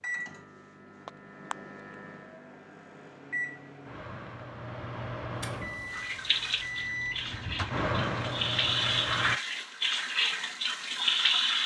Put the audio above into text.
(no speech)